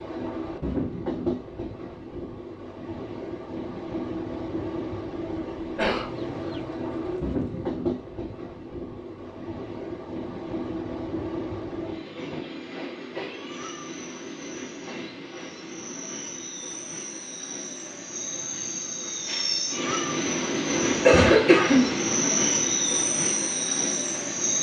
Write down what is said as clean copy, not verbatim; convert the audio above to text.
(no speech)